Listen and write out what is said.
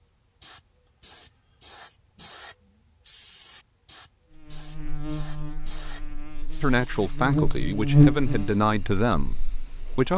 Supernatural faculty which heaven had denied to them, which